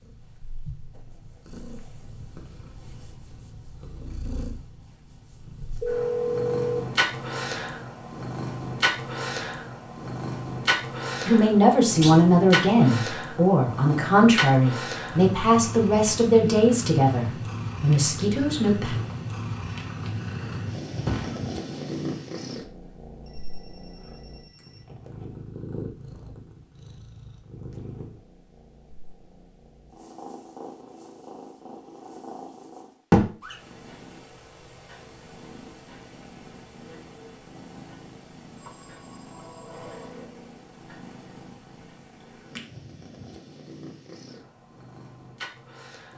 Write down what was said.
You may never see one another again, or, on the contrary, may pass the rest of their days together. The mosquitoes know